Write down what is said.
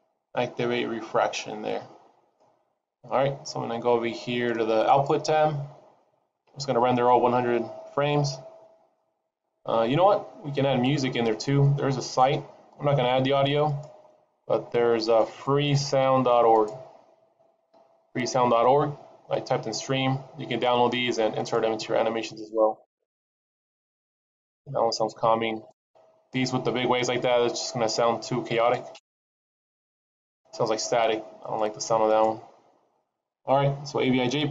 activate refraction there. Alright, so I'm going to go over here to the output tab. I'm just going to render all 100 frames. You know what? We can add music in there too. There's a site. I'm not going to add the audio, but there's freesound.org. Freesound.org. I typed in stream. You can download these and insert them into your animations as well. That one sounds calming. These with the big waves like that, it's just going to sound too chaotic. Sounds like static. I don't like the sound of that one. Alright, so AVI JPEG.